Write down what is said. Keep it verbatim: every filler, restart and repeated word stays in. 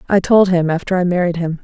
I told him after I married him.